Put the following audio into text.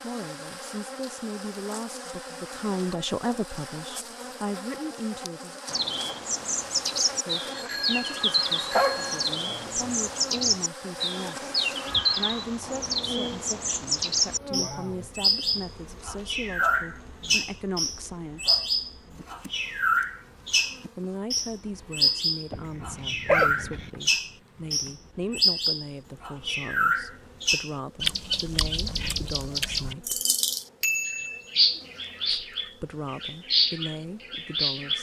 Moreover, since this may be the last book of the kind I shall ever publish, I have written into it metaphysical skepticism upon which all my thinking rests, and I have inserted certain sections reflecting upon the established methods of sociological and economic science. When the knight heard these words, he made answer very swiftly, Lady, name it not the Lay of the Four Sorrows, but rather the Lay of the Dolorous Knight.